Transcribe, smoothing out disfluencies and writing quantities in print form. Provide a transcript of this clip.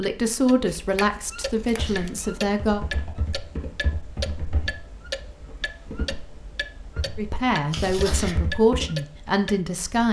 Public disorders relaxed the vigilance of their guard. Repair, though with some precaution and in disguise.